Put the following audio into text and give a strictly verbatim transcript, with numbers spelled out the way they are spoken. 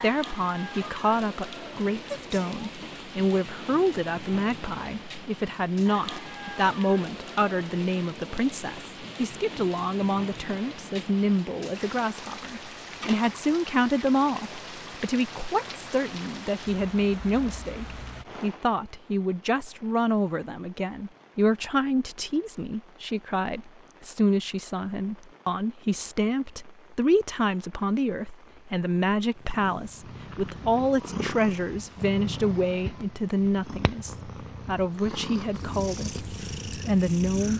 Thereupon he caught up a great stone, and would have hurled it at the magpie, if it had not at that moment uttered the name of the princess. He skipped along among the turnips as nimble as a grasshopper, and had soon counted them all; but to be quite certain that he had made no mistake, he thought he would just run over them again. "You are trying to tease me," she cried, as soon as she saw him. On he stamped three times upon the earth, and the magic palace with all its treasures vanished away into the nothingness out of which he had called it, and the gnome